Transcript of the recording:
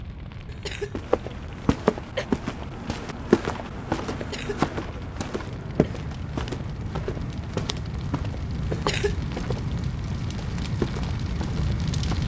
(no speech)